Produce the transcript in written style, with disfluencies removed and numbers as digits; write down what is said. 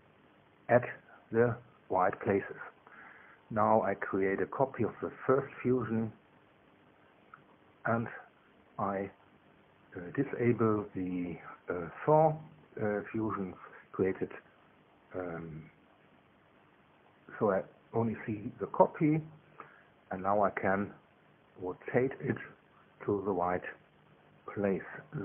at the right places. Now I create a copy of the first fusion and I disable the 4 fusions created, so I only see the copy, and now I can rotate it to the right place.